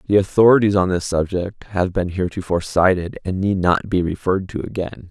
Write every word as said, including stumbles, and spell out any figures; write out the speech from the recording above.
The authorities on this subject have been heretofore cited and need not be referred to again.